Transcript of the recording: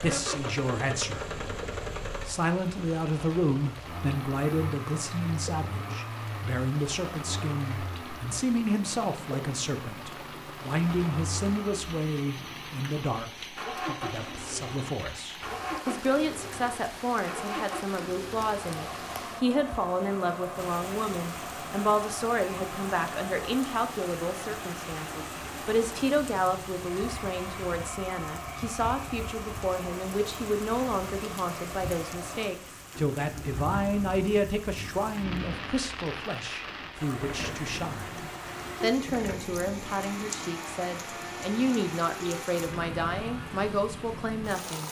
This is your answer. Silently out of the room, then glided the glistening savage, bearing the serpent skin, and seeming himself like a serpent, winding his sinuous way in the dark of the depths of the forest. His brilliant success at Florence had some ugly flaws in it. He had fallen in love with the wrong woman, and Baldassare had come back under incalculable circumstances. But as Tito galloped with a loose rein towards Siena, he saw a future before him in which he would no longer be haunted by those mistakes. Till that divine idea take a shrine of crystal flesh through which to shine. Then turning to her and patting her cheek, said, "And you need not be afraid of my dying. My ghost will claim nothing.